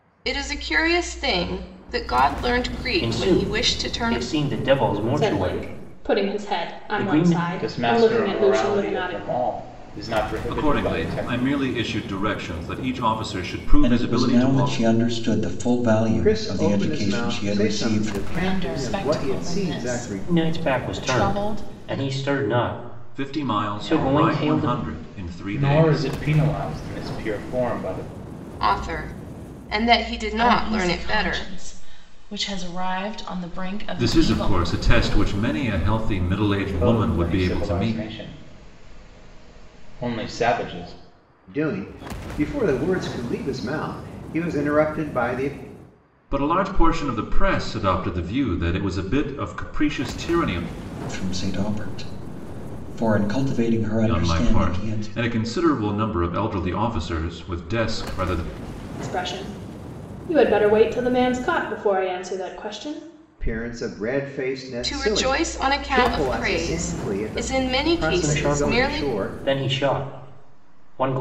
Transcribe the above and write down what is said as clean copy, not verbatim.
It is a curious thing that God learned Greek when he wished to turn it. Seemed the devil's mortuary. Putting his head on one side and looking at Lucian with an eye. Is not prohibited. Accordingly, I merely issued directions that each officer should prove his ability to walk. And it was now that she understood the full value of the education she had received. Knight's back was turned, and he stirred not. 50 miles, so right 100 in 3 days. Nor is it penalized in its pure form by the author, and that he did not learn it better. Which has arrived on the brink of this is, of course, a test which many a healthy middle-aged woman would be able to meet. Only savages. Doing. Before the words could leave his mouth, he was interrupted by the... But a large portion of the press adopted the view that it was a bit of capricious tyranny from St. Albert. For in cultivating her understanding, on my part, and a considerable number of elderly officers with desks rather than... Expression. You had better wait till the man's caught before I answer that question. Appearance of red-facedness. To rejoice on account of praise is in many cases merely... Then he shot.